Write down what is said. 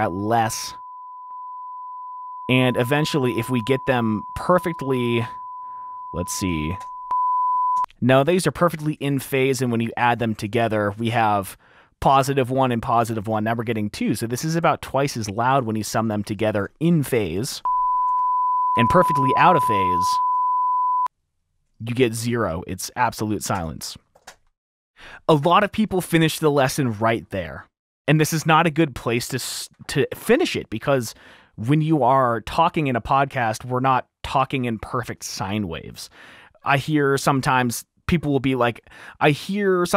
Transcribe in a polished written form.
at less. And eventually, if we get them perfectly, let's see. No, these are perfectly in phase, and when you add them together, we have +1 and +1. Now we're getting 2, so this is about twice as loud when you sum them together in phase. And perfectly out of phase, you get 0. It's absolute silence. A lot of people finish the lesson right there. And this is not a good place to finish it, because when you are talking in a podcast, we're not talking in perfect sine waves. I hear sometimes people will be like,